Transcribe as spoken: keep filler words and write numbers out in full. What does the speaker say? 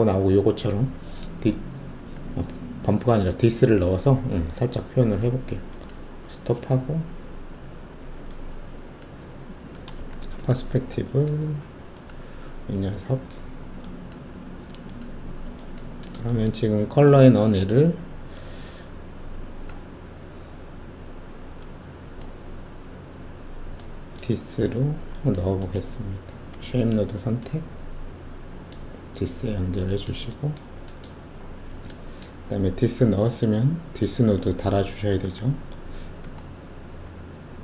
나오고 요거처럼 디, 아, 범프가 아니라 디스를 넣어서 음, 살짝 표현을 해볼게요. 스톱하고 퍼스펙티브 이 녀석, 그러면 지금 컬러에 넣은 애를 디스로 넣어 보겠습니다. 쉐입 노드 선택, 디스에 연결해 주시고, 그 다음에 디스 넣었으면 디스 노드 달아 주셔야 되죠.